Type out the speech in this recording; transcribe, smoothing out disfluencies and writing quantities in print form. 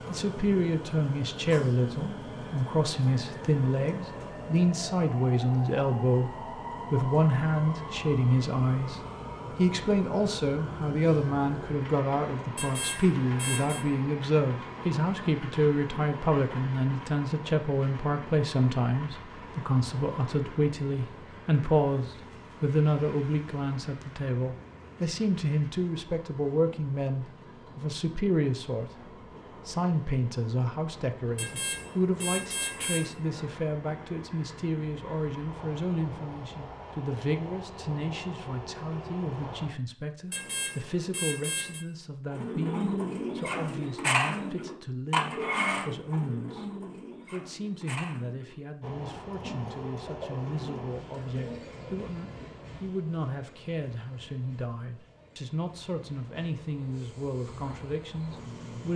The superior, turning his chair a little and crossing his thin legs, leans sideways on his elbow, with one hand shading his eyes. He explained also how the other man could have got out of the park speedily without being observed. He's housekeeper to a retired publican and attends the chapel in Park Place sometimes, the constable uttered weightily, and paused, with another oblique glance at the table. They seemed to him two respectable working men of a superior sort, sign painters or house decorators. He would have liked to trace this affair back to its mysterious origin for his own information, to the vigorous, tenacious vitality of the chief inspector, the physical wretchedness of that being, so obviously not fit to live, was onerous. For it seemed to him that if he had the misfortune to be such a miserable object, he would not have cared how soon he died. Which is not certain of anything in this world of contradictions,